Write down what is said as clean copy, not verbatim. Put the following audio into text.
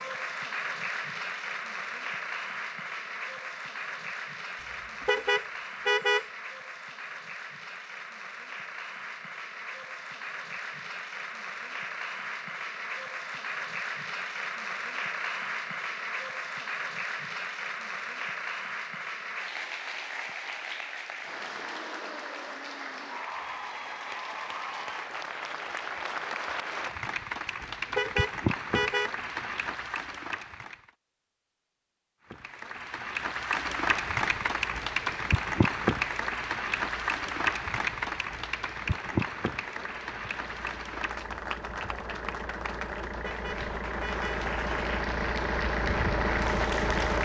(no speech)